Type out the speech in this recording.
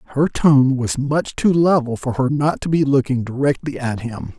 Her tone was much too level for her not to be looking directly at him.